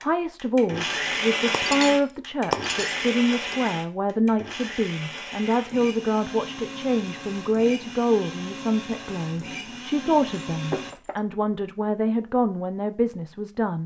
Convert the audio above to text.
Highest of all was the spire of the church that stood in the square where the knights had been, and as Hildegarde watched it change from grey to gold in the sunset glow, she thought of them, and wondered where they had gone when their business was done.